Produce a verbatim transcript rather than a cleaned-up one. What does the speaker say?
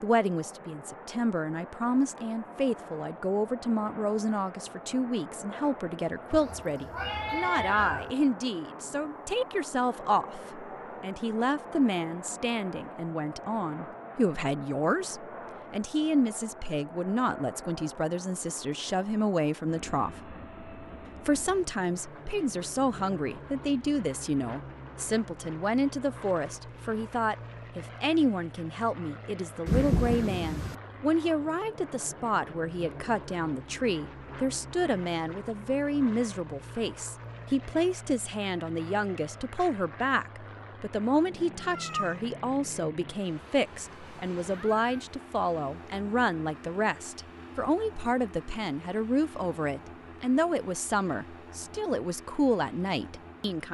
The wedding was to be in September, and I promised Anne Faithful I'd go over to Montrose in August for two weeks and help her to get her quilts ready. Not I, indeed, so take yourself off. And he left the man standing and went on. You have had yours? And he and Missus Pig would not let Squinty's brothers and sisters shove him away from the trough. For sometimes pigs are so hungry that they do this, you know. Simpleton went into the forest, for he thought, if anyone can help me, it is the little gray man. When he arrived at the spot where he had cut down the tree, there stood a man with a very miserable face. He placed his hand on the youngest to pull her back, but the moment he touched her, he also became fixed and was obliged to follow and run like the rest. For only part of the pen had a roof over it, and though it was summer, still it was cool at night.